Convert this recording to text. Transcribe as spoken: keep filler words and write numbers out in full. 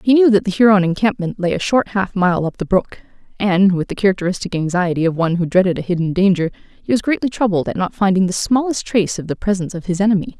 He knew that the Huron encampment lay a short half-mile up the brook, and, with the characteristic anxiety of one who dreaded a hidden danger, he was greatly troubled at not finding the smallest trace of the presence of his enemy.